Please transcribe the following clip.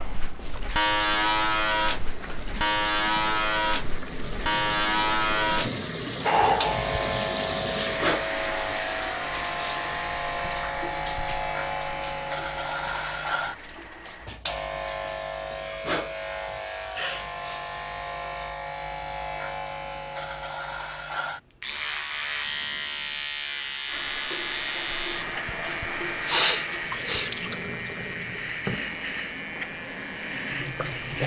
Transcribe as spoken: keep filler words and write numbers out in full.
(no speech)